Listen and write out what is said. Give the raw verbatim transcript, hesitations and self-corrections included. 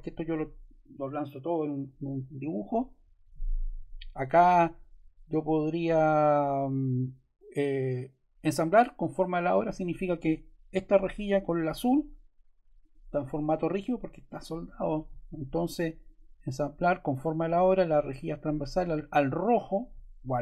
Esto yo lo, lo lanzo todo en un, en un dibujo. Acá yo podría eh, ensamblar con forma de la hora. Significa que esta rejilla con el azul está en formato rígido porque está soldado. Entonces ensamblar con forma de la hora las rejillas transversales al, al rojo